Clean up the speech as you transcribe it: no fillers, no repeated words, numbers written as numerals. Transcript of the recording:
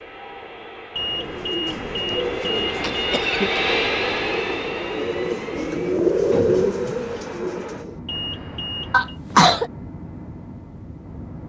(no speech)